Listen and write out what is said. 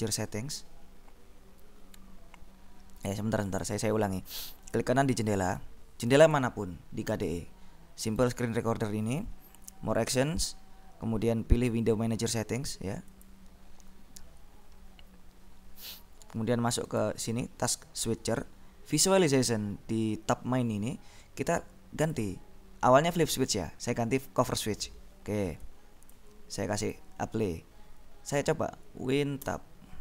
settings. Sebentar, saya ulangi. Klik kanan di jendela manapun di KDE. Simple screen recorder ini, more actions, kemudian pilih window manager settings ya. Kemudian masuk ke sini task switcher, visualization di tab main ini kita ganti. Awalnya flip switch ya, saya ganti cover switch. Oke. Saya kasih apply. Saya coba WinTab.